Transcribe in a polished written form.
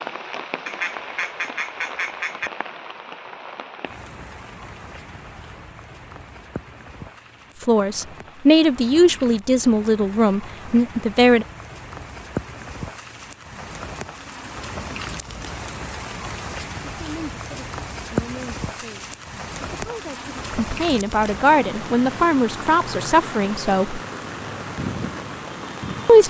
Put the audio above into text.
Floors, made of the usually dismal little room, the veritable complain about a garden when the farmer's crops are suffering so.